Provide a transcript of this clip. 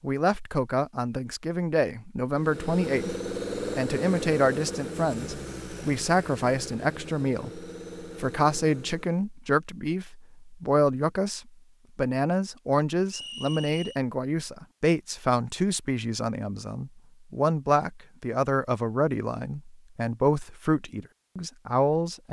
We left Coca on Thanksgiving Day, November 28th, and to imitate our distant friends, we sacrificed an extra meal. Fricasseed chicken, jerked beef, boiled yuccas, bananas, oranges, lemonade, and guayusa. Bates found 2 species on the Amazon, one black, the other of a ruddy line, and both fruit eaters, owls,